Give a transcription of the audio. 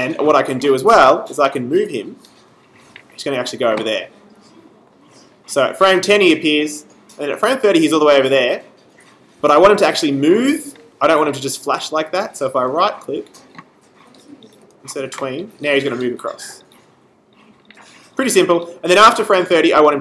And what I can do as well is I can move him. He's going to actually go over there. So at frame 10 he appears, and at frame 30 he's all the way over there. But I want him to actually move. I don't want him to just flash like that. So if I right click instead of tween, now he's going to move across. Pretty simple. And then after frame 30 I want him